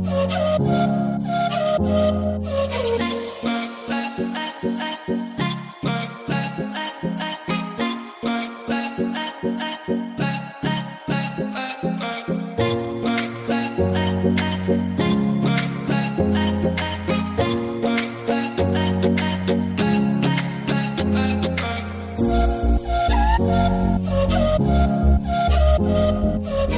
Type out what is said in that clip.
(no speech)